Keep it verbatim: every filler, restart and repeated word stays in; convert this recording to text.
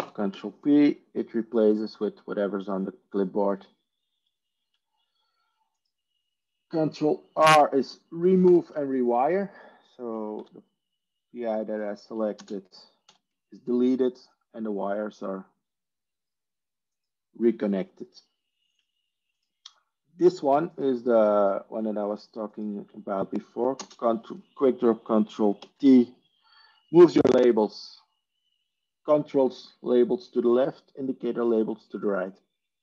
Control P, it replaces with whatever's on the clipboard. Control R is remove and rewire. So the P I that I selected is deleted and the wires are reconnected. This one is the one that I was talking about before. Control, quick drop Control T moves your labels. Controls labels to the left, indicator labels to the right.